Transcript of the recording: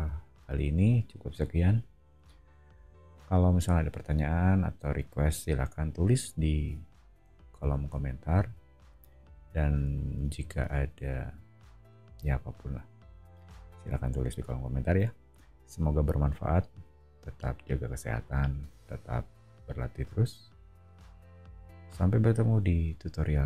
kali ini cukup sekian. Kalau misalnya ada pertanyaan atau request, silahkan tulis di kolom komentar. Dan jika ada ya apapun lah, silahkan tulis di kolom komentar ya. Semoga bermanfaat. Tetap jaga kesehatan, tetap berlatih terus. Sampai bertemu di tutorial